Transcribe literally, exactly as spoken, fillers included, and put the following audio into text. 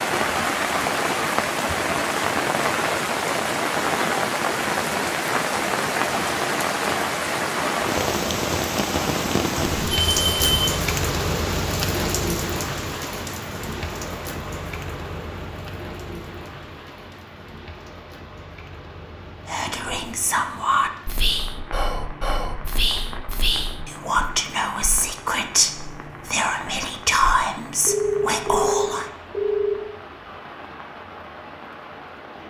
Someone. V. V. V. You want to know a secret? There are many times where all